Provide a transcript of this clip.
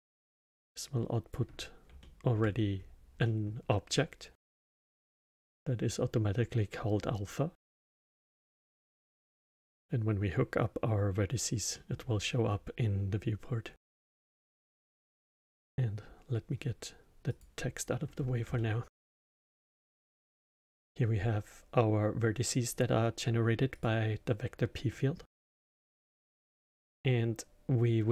This will output already an object that is automatically called alpha. And when we hook up our vertices, it will show up in the viewport. And let me get the text out of the way for now. Here we have our vertices that are generated by the vector p field. And we will